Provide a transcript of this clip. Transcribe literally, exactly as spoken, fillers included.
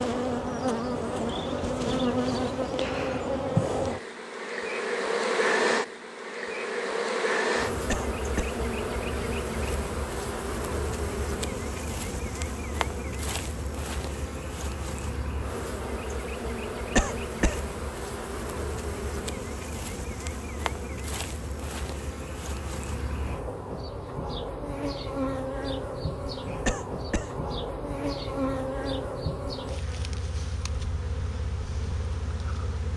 (no speech)